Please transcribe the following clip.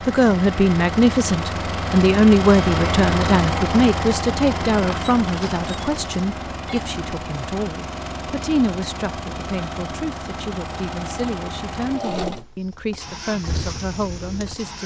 The girl had been magnificent, and the only worthy return that Anna could make was to take Darrow from her without a question, if she took him at all. Bettina was struck with the painful truth that she looked even silly as she turned to him. He increased the firmness of her hold on her sister's